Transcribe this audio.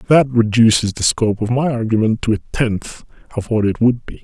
That reduces the scope of my argument to 1/10 of what it would be.